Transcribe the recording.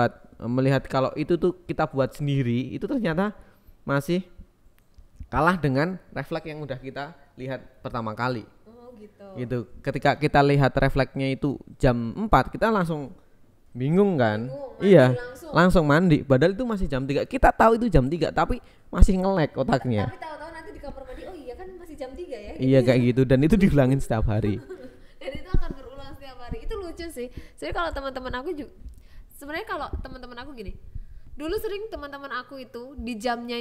melihat kalau itu tuh kita buat sendiri, itu ternyata masih kalah dengan refleks yang udah kita lihat pertama kali. Gitu. Ketika kita lihat refleksnya itu jam 4, kita langsung bingung kan? Iya, langsung mandi. Padahal itu masih jam 3. Kita tahu itu jam 3, tapi masih nge-lag otaknya. Tapi tahu-tahu nanti di kamar mandi, oh iya kan masih jam 3 ya. Iya kayak gitu, dan itu diulangin setiap hari. Dan itu akan berulang setiap hari. Itu lucu sih. Jadi kalau teman-teman aku juga, sebenarnya kalau teman-teman aku gini, dulu sering teman-teman aku itu di jamnya